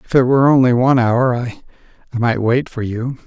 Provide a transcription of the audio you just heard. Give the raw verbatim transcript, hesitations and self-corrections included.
If it were only one hour, I, I might wait for you.